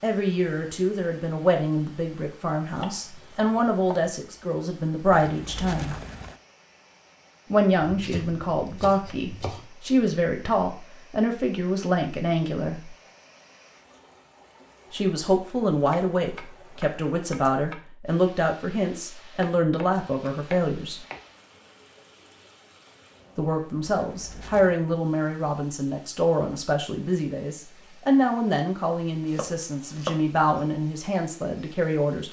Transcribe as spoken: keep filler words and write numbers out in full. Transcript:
Every year or two there had been a wedding in the big brick farmhouse, and one of old Essex's girls had been the bride each time. When young she had been called Gawky. She was very tall, and her figure was lank and angular. She was hopeful and wide awake, kept her wits about her, and looked out for hints, and learned to laugh over her failures. The work themselves, hiring little Mary Robinson next door on especially busy days, and now and then calling in the assistance of Jimmy Bowen and his hand sled to carry orders